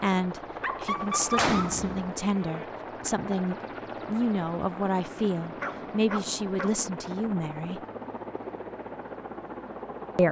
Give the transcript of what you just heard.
And if you can slip in something tender, something, you know, of what I feel, maybe she would listen to you, Mary.